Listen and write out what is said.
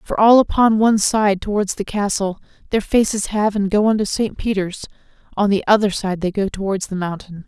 for all upon one side towards the castle their faces have and go unto St. Peter's, on the other side they go towards the mountain.